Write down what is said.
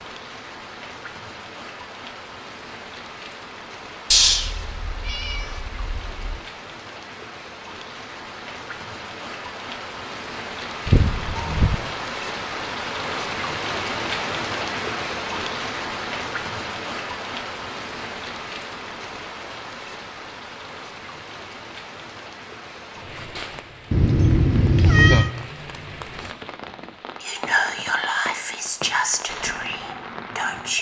You know your life is just a dream, don't you?